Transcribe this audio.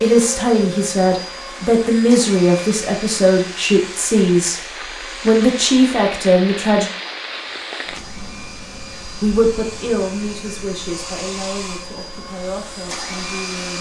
"It is time," he said, "that the misery of this episode should cease." When the chief actor in the tragedy, we would but ill meet his wishes by allowing it to occupy our thoughts and